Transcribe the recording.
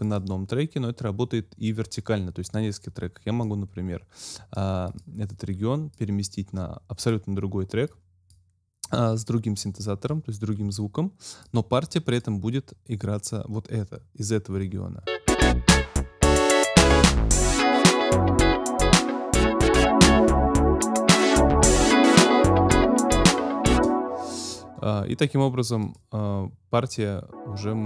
на одном треке, но это работает и вертикально, то есть на нескольких треках. Я могу, например, этот регион переместить на абсолютно другой трек с другим синтезатором, то есть другим звуком, но партия при этом будет играться вот это, из этого региона. И таким образом партия уже